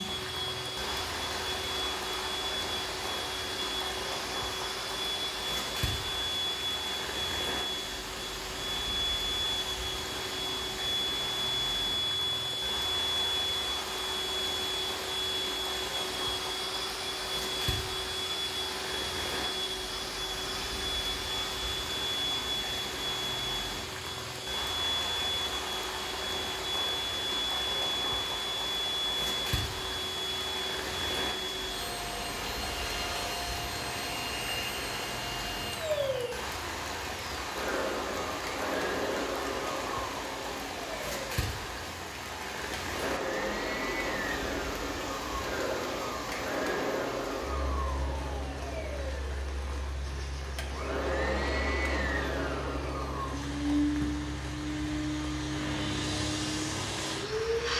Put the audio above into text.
(no speech)